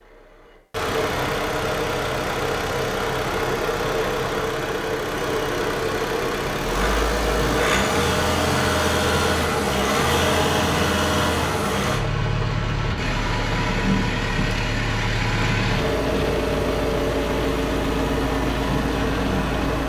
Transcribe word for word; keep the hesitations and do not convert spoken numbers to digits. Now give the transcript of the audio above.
(no speech)